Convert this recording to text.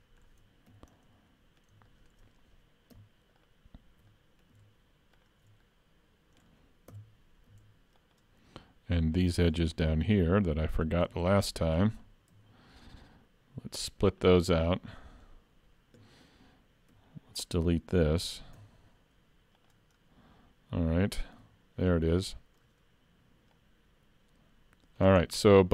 And these edges down here that I forgot last time, let's split those out. Let's delete this. All right, there it is. All right, so